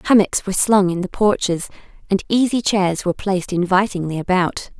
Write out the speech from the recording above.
Hammocks were slung in the porches, and easy chairs were placed invitingly about.